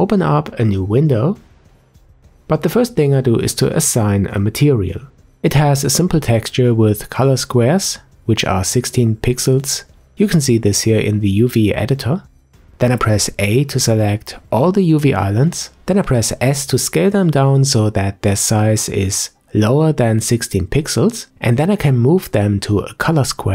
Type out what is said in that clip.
open up a new window. But the first thing I do is to assign a material. It has a simple texture with color squares, which are 16 pixels. You can see this here in the UV editor. Then I press A to select all the UV islands. Then I press S to scale them down so that their size is lower than 16 pixels. And then I can move them to a color square.